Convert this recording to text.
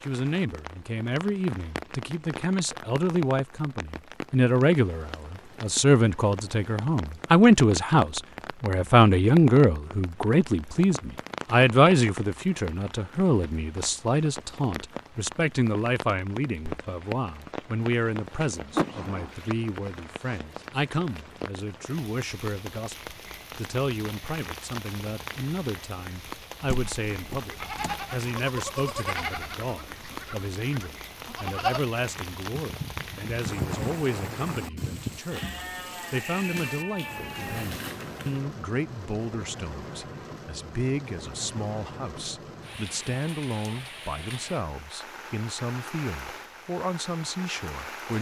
She was a neighbor and came every evening to keep the chemist's elderly wife company, and at a regular hour, a servant called to take her home. I went to his house, where I found a young girl who greatly pleased me. I advise you for the future not to hurl at me the slightest taunt respecting the life I am leading with Bavois when we are in the presence of my 3 worthy friends. I come, as a true worshipper of the gospel, to tell you in private something that another time I would say in public, as he never spoke to them but of God, of his angels, and of everlasting glory, and as he was always accompanying them to church. They found him a delightful companion. Great boulder stones, as big as a small house, that stand alone by themselves in some field or on some seashore, where